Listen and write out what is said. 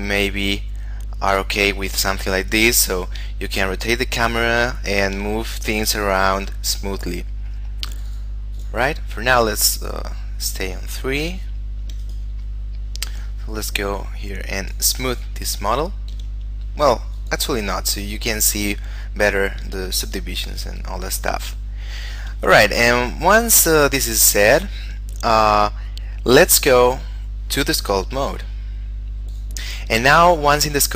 maybe are okay with something like this, so you can rotate the camera and move things around smoothly. Right, for now let's stay on 3. So let's go here and smooth this model. Well, actually not, so you can see better the subdivisions and all that stuff. Alright, and once this is said, let's go to the sculpt mode. And now once in the sculpt